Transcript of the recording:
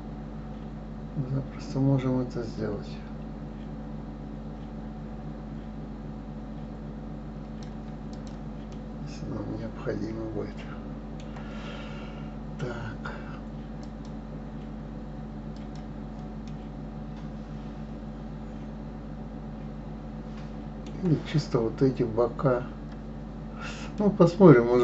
запросто можем это сделать. Если нам необходимо будет. Так. И чисто вот эти бока. Ну, посмотрим, может